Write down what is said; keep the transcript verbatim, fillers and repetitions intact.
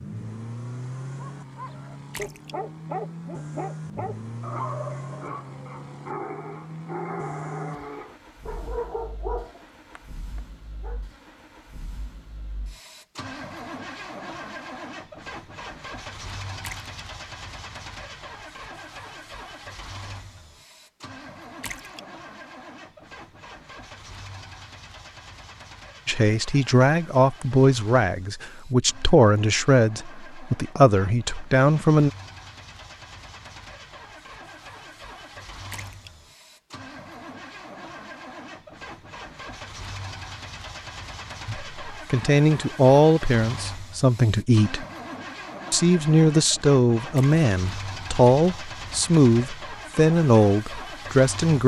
Haste, he dragged off the boy's rags, which tore into shreds. With the other he took down from an containing to all appearance something to eat. Perceived near the stove a man, tall, smooth, thin and old, dressed in